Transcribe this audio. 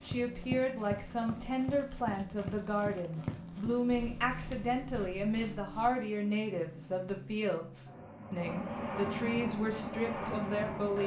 She appeared like some tender plant of the garden, blooming accidentally amid the hardier natives of the fields. The trees were stripped of their foliage.